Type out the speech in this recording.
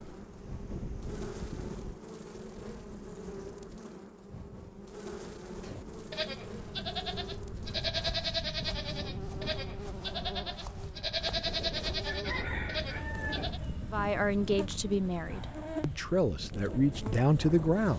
Vi are engaged to be married. Trellis that reached down to the ground.